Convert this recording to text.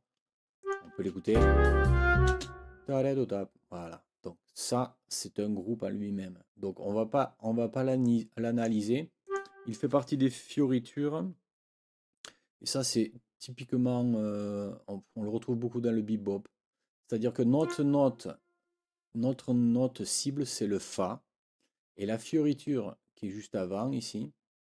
On peut l'écouter. Voilà. Donc ça, c'est un groupe à lui-même. Donc on va pas l'analyser. Il fait partie des fioritures. Et ça, c'est typiquement, on le retrouve beaucoup dans le bebop. C'est-à-dire que notre note cible, c'est le Fa. Et la fioriture qui est juste avant, ici,